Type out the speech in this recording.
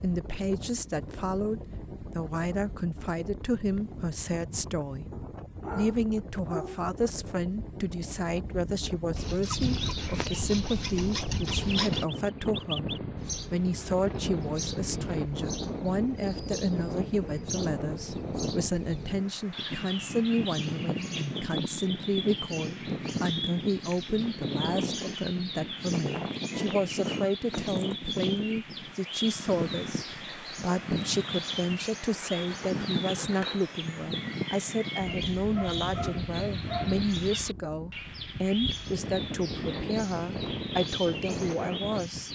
In the pages that followed, the writer confided to him her sad story, leaving it to her father's friend to decide whether she was worthy of the sympathy which he had offered to her when he thought she was a stranger. One after another he read the letters, with an attention constantly wandering and constantly recalled, until he opened the last of them that remained. She was afraid to tell him plainly that she saw this, but she could venture to say that he was not looking well. I said I had known her lodging well many years ago, and with that to prepare her, I told her who I was.